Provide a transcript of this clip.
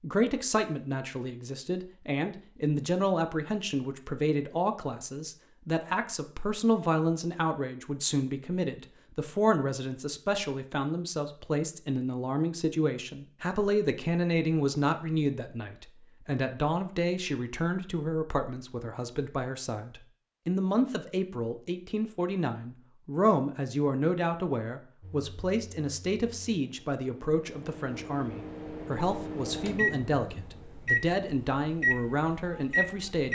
Great excitement naturally existed, and, in the general apprehension which pervaded all classes, that acts of personal violence and outrage would soon be committed, the foreign residents especially found themselves placed in an alarming situation. Happily the cannonading was not renewed that night, and at dawn of day she returned to her apartments with her husband by her side. In the month of April, 1849, Rome, as you are no doubt aware, was placed in a state of siege by the approach of the French army. Her health was feeble and delicate. The dead and dying were around her in every stage